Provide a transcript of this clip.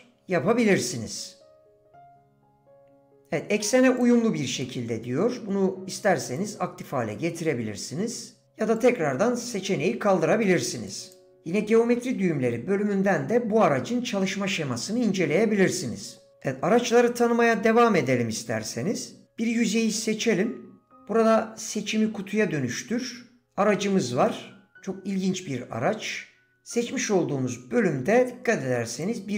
yapabilirsiniz. Evet, eksene uyumlu bir şekilde diyor. Bunu isterseniz aktif hale getirebilirsiniz ya da tekrardan seçeneği kaldırabilirsiniz. Yine geometri düğümleri bölümünden de bu aracın çalışma şemasını inceleyebilirsiniz. Evet, araçları tanımaya devam edelim isterseniz. Bir yüzeyi seçelim. Burada seçimi kutuya dönüştür. Aracımız var. Çok ilginç bir araç. Seçmiş olduğunuz bölümde dikkat ederseniz bir